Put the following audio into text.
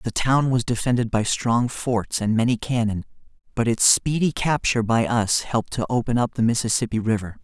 The town was defended by strong forts and many cannon, but its speedy capture by us helped to open up the Mississippi River.